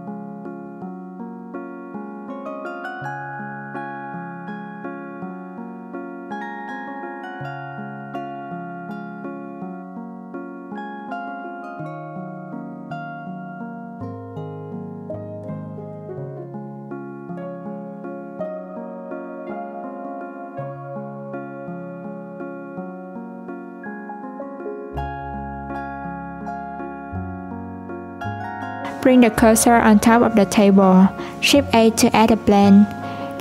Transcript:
Bring the cursor on top of the table. Shift A to add a blend.